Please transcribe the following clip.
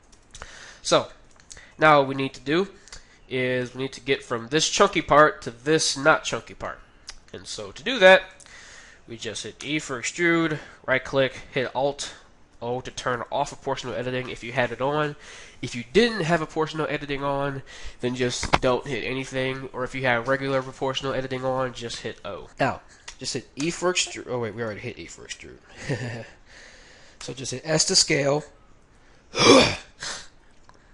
So now what we need to do is we need to get from this chunky part to this not chunky part. And so to do that, we just hit E for extrude, right click, hit Alt O to turn off proportional editing if you had it on. If you didn't have proportional editing on, then just don't hit anything. Or if you have regular proportional editing on, just hit O. Now, just hit E for extrude. Oh wait, we already hit E for extrude. So just hit S to scale.